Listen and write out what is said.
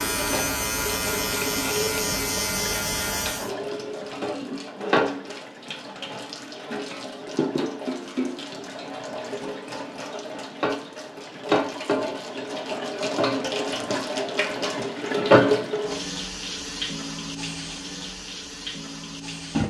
(no speech)